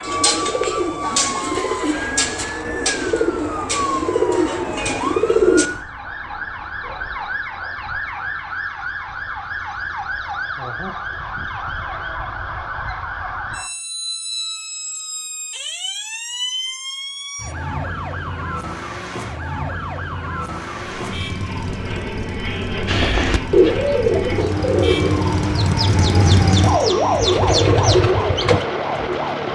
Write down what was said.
(no speech)